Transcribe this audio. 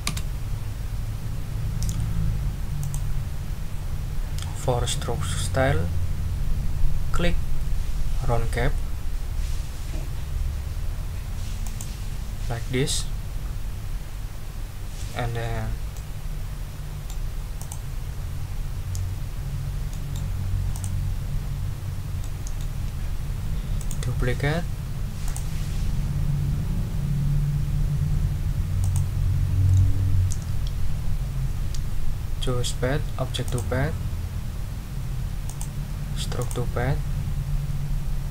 For stroke style, klik round cap like this, and then duplicate, choose path, object to path, stroke to path,